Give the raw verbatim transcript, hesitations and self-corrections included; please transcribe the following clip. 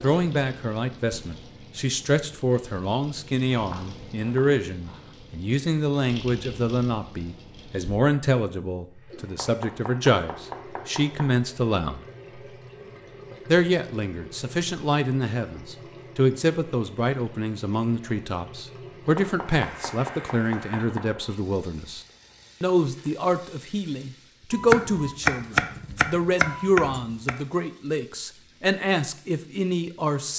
Throwing back her light vestment, she stretched forth her long skinny arm in derision, and using the language of the Lenape as more intelligible to the subject of her gibes, she commenced aloud: "There yet lingered sufficient light in the heavens to exhibit those bright openings among the tree tops, where different paths left the clearing to enter the depths of the wilderness. Knows the art of healing, to go to his children, the red Hurons of the Great Lakes, and ask if any are